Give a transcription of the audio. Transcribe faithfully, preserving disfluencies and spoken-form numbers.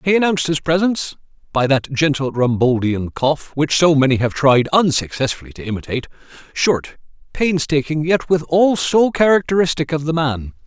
He announced his presence by that gentle Rumboldian cough which so many have tried unsuccessfully to imitate, short, painstaking, yet withal so characteristic of the man.